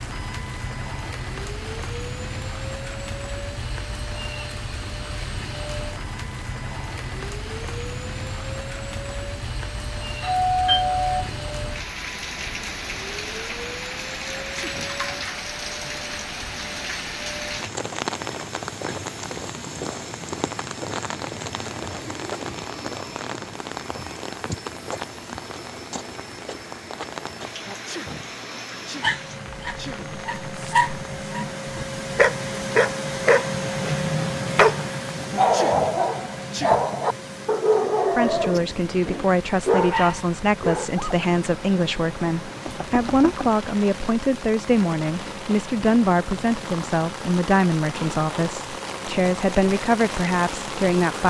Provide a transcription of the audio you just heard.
French jewelers can do before I trust Lady Jocelyn's necklace into the hands of English workmen. At 1 o'clock on the appointed Thursday morning, Mr. Dunbar presented himself in the diamond merchant's office. Chairs had been recovered, perhaps, during that